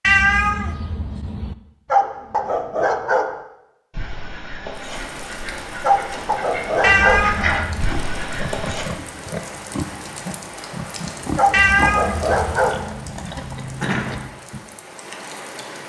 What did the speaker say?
(no speech)